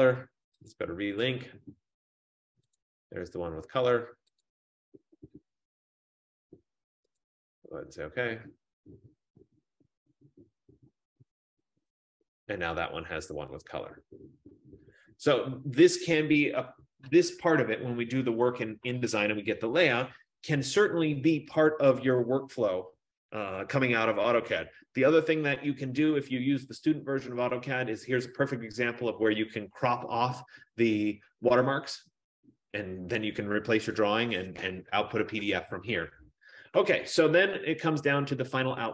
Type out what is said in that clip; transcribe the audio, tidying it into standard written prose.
Let's go to relink. There's the one with color. Go ahead and say okay. And now that one has the one with color. So this can be this part of it when we do the work in InDesign and we get the layout can certainly be part of your workflow coming out of AutoCAD. The other thing that you can do if you use the student version of AutoCAD is here's a perfect example of where you can crop off the watermarks and then you can replace your drawing and output a PDF from here. Okay, so then it comes down to the final output.